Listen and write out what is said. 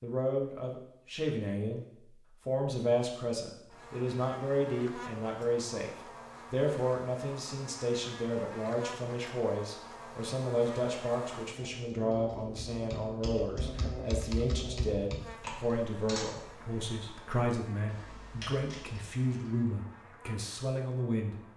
The road of Scheveningen forms a vast crescent. It is not very deep and not very safe. Therefore, nothing is seen stationed there but large Flemish hoys, or some of those Dutch barks which fishermen draw up on the sand on rollers, as the ancients did, according to Virgil. Horses, cries of men, great confused rumour, came swelling on the wind,